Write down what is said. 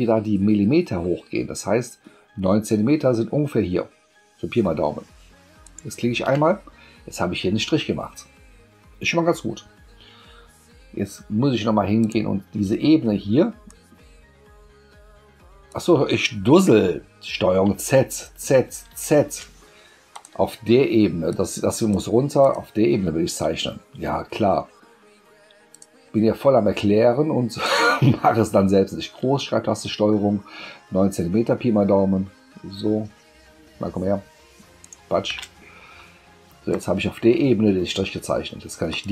da die Millimeter hochgehen. Das heißt, 9 cm sind ungefähr hier. So Pi mal Daumen. Jetzt klicke ich einmal. Jetzt habe ich hier einen Strich gemacht. Ist schon mal ganz gut. Jetzt muss ich nochmal hingehen und diese Ebene hier. Achso, ich dussel. Steuerung Z. Auf der Ebene. Das muss runter. Auf der Ebene will ich zeichnen. Ja, klar. Bin ja voll am Erklären und mache es dann selbst nicht groß. Schreibtaste Steuerung 9 cm Pi mal Daumen. So. Mal komm her. Quatsch. So, jetzt habe ich auf der Ebene den Strich gezeichnet. Jetzt kann ich